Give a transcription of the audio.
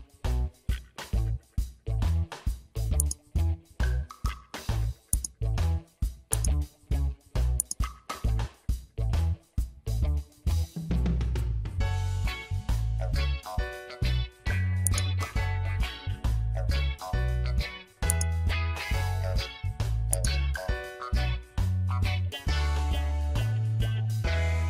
(no speech)